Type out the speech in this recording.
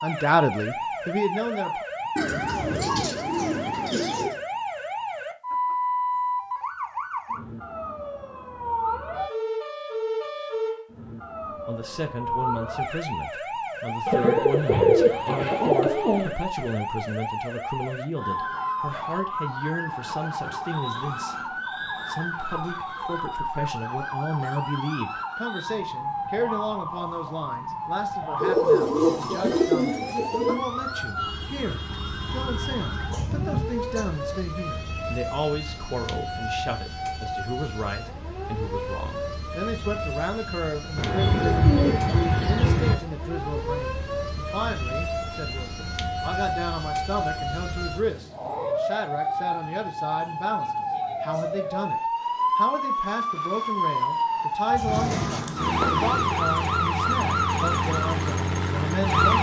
Undoubtedly, if he had known that... On the second, 1 month's imprisonment. On the third, 1 year's. On the fourth, perpetual imprisonment until the criminal yielded. Her heart had yearned for some such thing as this. Some public corporate profession of what all now believe. Conversation, carried along upon those lines, lasted for half an hour. The judge found me. I won't let you. Here, Joe and Sam, put those things down and stay here. And they always quarreled and shouted as to who was right and who was wrong. Then they swept around the curve and the prisoner breathed indistinct in the drizzle of rain. And finally, said Wilson, I got down on my stomach and held to his wrist. Shadrach sat on the other side and balanced us. How had they done it? How had they passed the broken rail, the ties along the track, the box car, and the snap left there undone, and the men jumped